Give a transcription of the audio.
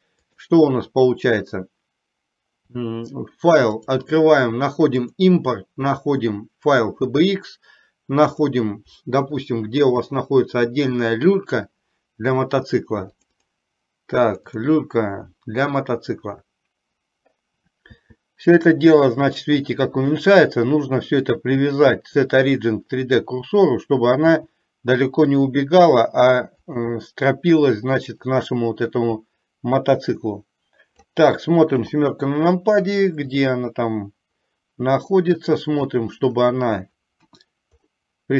Что у нас получается? Файл открываем, находим импорт, находим файл FBX, находим, допустим, где у вас находится отдельная люлька для мотоцикла. Так, люлька для мотоцикла. Все это дело, значит, видите, как уменьшается. Нужно все это привязать Set Origin к 3D курсору, чтобы она далеко не убегала, а стропилась, значит, к нашему вот этому мотоциклу. Так, смотрим семерка на нампаде, где она там находится. Смотрим, чтобы она